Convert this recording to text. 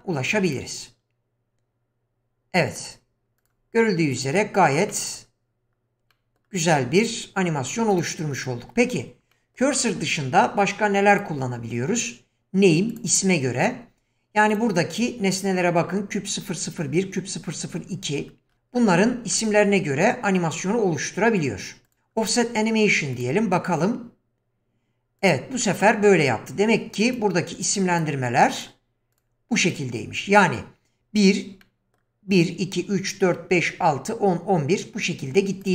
ulaşabiliriz. Evet. Görüldüğü üzere gayet güzel bir animasyon oluşturmuş olduk. Peki cursor dışında başka neler kullanabiliyoruz? Name, isme göre. Yani buradaki nesnelere bakın. Küp 001, küp 002. Bunların isimlerine göre animasyonu oluşturabiliyor. Offset animation diyelim. Bakalım. Evet, bu sefer böyle yaptı. Demek ki buradaki isimlendirmeler bu şekildeymiş. Yani 1, 2, 3, 4, 5, 6, 10, 11 bu şekilde gittiği